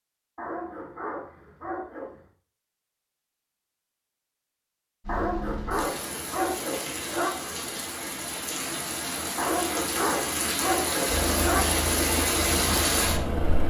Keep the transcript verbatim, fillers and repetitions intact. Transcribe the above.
(no speech)